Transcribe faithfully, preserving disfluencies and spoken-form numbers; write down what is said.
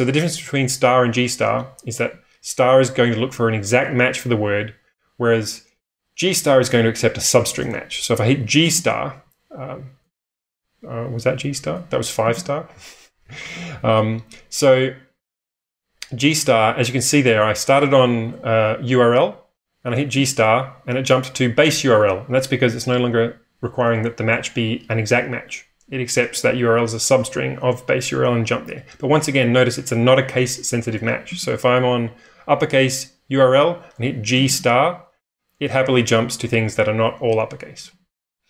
So the difference between star and G star is that star is going to look for an exact match for the word, whereas G star is going to accept a substring match. So if I hit G star, um, uh, was that G star? That was five star. um, so G star, as you can see there, I started on uh, U R L and I hit G star and it jumped to base U R L. And that's because it's no longer requiring that the match be an exact match. It accepts that U R L as a substring of base U R L and jump there. But once again, notice it's a not a case sensitive match. So if I'm on uppercase U R L and hit G star, it happily jumps to things that are not all uppercase.